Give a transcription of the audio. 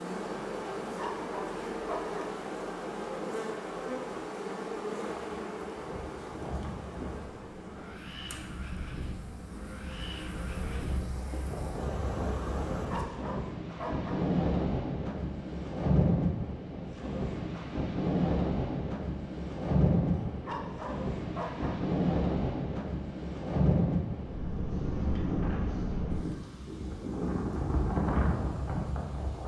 (no speech)